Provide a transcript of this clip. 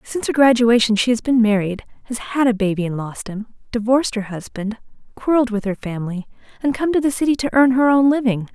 Since her graduation, she has been married, has had a baby and lost him, divorced her husband, quarreled with her family, and come to the city to earn her own living.